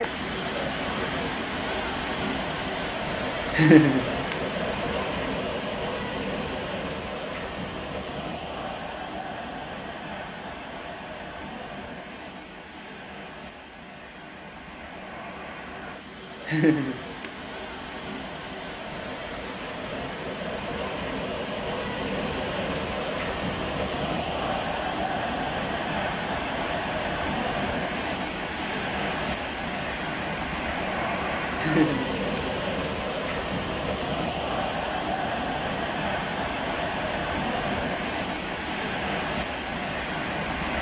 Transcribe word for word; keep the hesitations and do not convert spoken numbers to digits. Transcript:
(no speech)